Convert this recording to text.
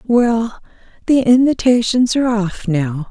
Well, the invitations are off now.